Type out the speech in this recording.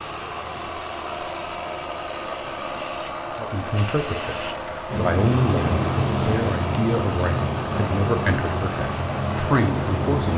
You can interpret this, but I only learned that the bare idea of writing had never entered her head. Frank, enforcing